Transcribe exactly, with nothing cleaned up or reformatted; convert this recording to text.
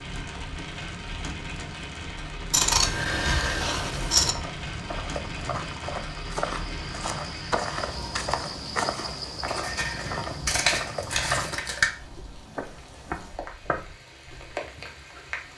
(no speech)